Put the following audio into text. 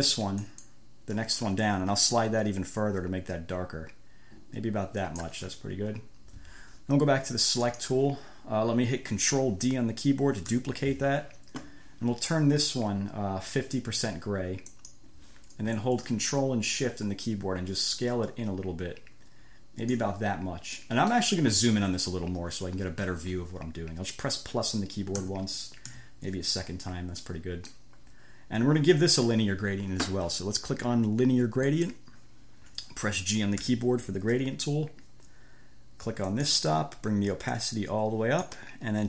this one, the next one down, and I'll slide that even further to make that darker. Maybe about that much. That's pretty good. Then we'll go back to the select tool. Let me hit Control D on the keyboard to duplicate that. And we'll turn this one 50% gray. And then hold Control and Shift in the keyboard and just scale it in a little bit. Maybe about that much. And I'm actually going to zoom in on this a little more so I can get a better view of what I'm doing. I'll just press plus on the keyboard once, maybe a second time. That's pretty good. And we're going to give this a linear gradient as well. So let's click on linear gradient. Press G on the keyboard for the gradient tool. Click on this stop, bring the opacity all the way up, and then